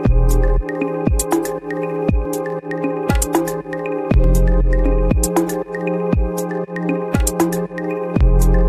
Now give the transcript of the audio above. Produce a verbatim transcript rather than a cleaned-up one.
(no speech)